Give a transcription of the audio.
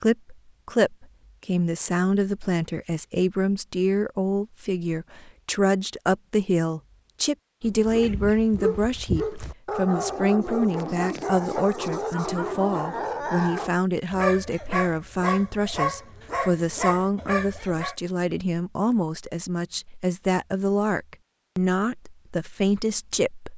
Clip, clip, came the sound of the planter as Abram's dear old figure trudged up the hill. Chip, he delayed burning the brush heap from the spring pruning back of the orchard until fall, when he found it housed a pair of fine thrushes, for the song of the thrush delighted him almost as much as that of the lark. Not the faintest chip